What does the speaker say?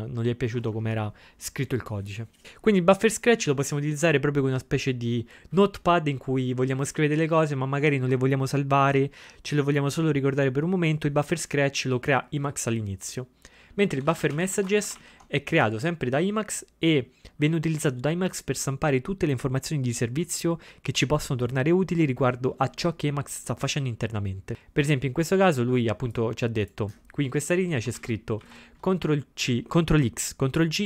non gli è piaciuto come era scritto il codice. Quindi il buffer scratch lo possiamo utilizzare proprio come una specie di notepad in cui vogliamo scrivere delle cose ma magari non le vogliamo salvare, ce le vogliamo solo ricordare per un momento. Il buffer scratch lo crea Emacs all'inizio, mentre il buffer messages è creato sempre da Emacs e viene utilizzato da Emacs per stampare tutte le informazioni di servizio che ci possono tornare utili riguardo a ciò che Emacs sta facendo internamente. Per esempio in questo caso lui appunto ci ha detto, qui in questa linea c'è scritto Ctrl-C, Ctrl-X, Ctrl-G